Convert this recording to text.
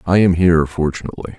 I am here, fortunately.